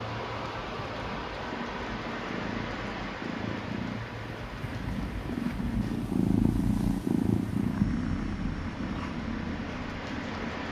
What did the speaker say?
(no speech)